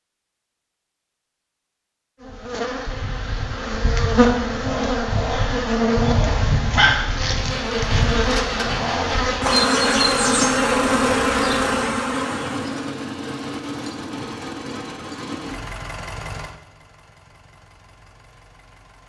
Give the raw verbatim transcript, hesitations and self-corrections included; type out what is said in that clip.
(no speech)